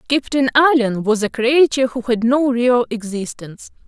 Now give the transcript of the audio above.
Captain Allen was a creature who had no real existence.